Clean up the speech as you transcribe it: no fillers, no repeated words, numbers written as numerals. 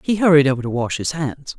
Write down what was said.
He hurried over to wash his hands.